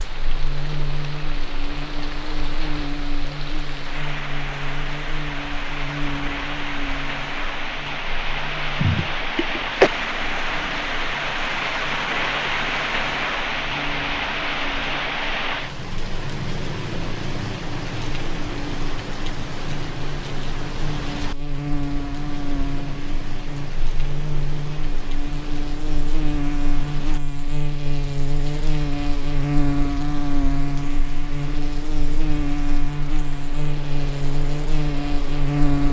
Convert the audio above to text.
(no speech)